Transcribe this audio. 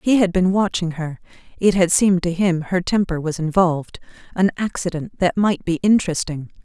He had been watching her. It had seemed to him her temper was involved, an accident that might be interesting.